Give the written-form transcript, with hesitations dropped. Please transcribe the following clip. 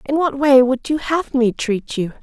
In what way would you have me treat you?